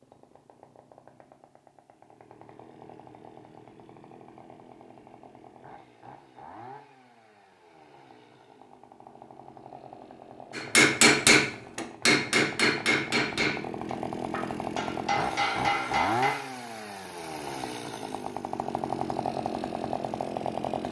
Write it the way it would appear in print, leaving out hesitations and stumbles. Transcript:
(no speech)